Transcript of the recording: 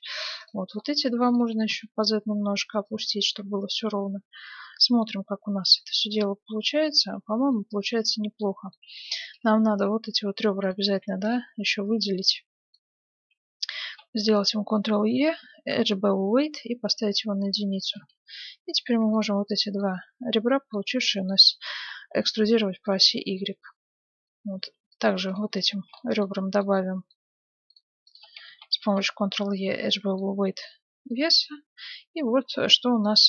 Вот эти два можно еще по Z немножко опустить, чтобы было все ровно. Смотрим, как у нас это все дело получается. По-моему, получается неплохо. Нам надо вот эти вот ребра обязательно, да, еще выделить. Сделать ему Ctrl-E, Edge Bevel Weight и поставить его на единицу. И теперь мы можем вот эти два ребра, получившие у нас, экструдировать по оси Y. Вот. Также вот этим ребрам добавим с помощью Ctrl-E, Edge Bevel Weight веса. И вот что у нас